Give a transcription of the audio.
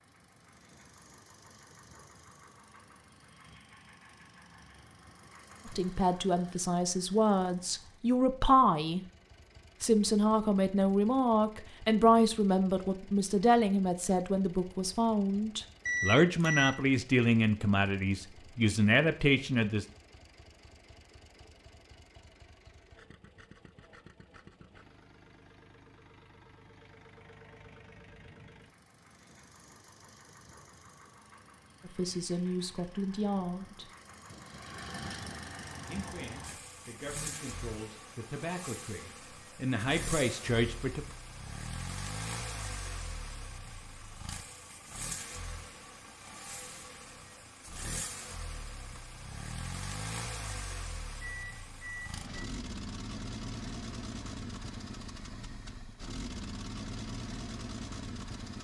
Pad to emphasize his words. "You're a pie." Simpson Harker made no remark, and Bryce remembered what Mr. Dellingham had said when the book was found. Large monopolies dealing in commodities use an adaptation of this. Offices in New Scotland Yard. In France, the government controls the tobacco trade, and the high price charged for